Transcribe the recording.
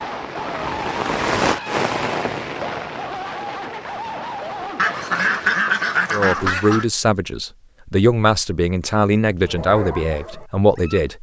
Were as rude as savages, the young master being entirely negligent how they behaved and what they did,